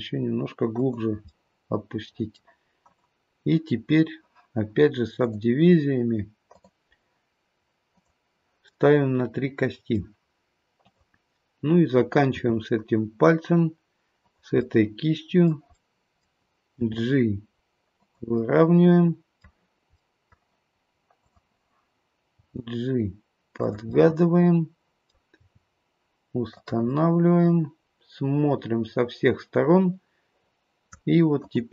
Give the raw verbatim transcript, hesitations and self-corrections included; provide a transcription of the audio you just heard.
еще немножко глубже опустить. И теперь опять же сабдивизиями ставим на три кости. Ну и заканчиваем с этим пальцем, с этой кистью. G выравниваем. G подгадываем. Устанавливаем. Смотрим со всех сторон. И вот теперь